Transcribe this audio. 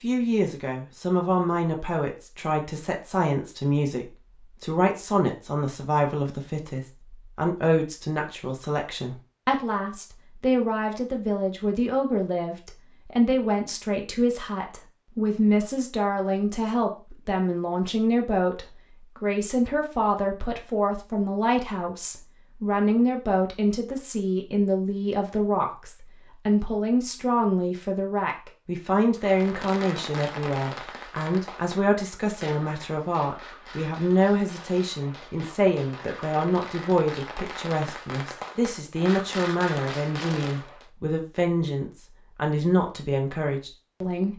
few years ago some of our minor poets tried to set science to music, to write sonnets on the survival of the fittest, and odes to natural selection. At last they arrived at the village where the Ogre lived, and they went straight to his hut, with Mrs. Darling to help them in launching their boat. Grace and her father put forth from the lighthouse, running their boat into the sea in the lee of the rocks, and pulling strongly for the wreck. We find their incarnation everywhere, and as we are discussing a matter of art, we have no hesitation in saying that they are not devoid of picturesqueness. This is the immature manner of Endymion with a vengeance, and is not to be encouraged.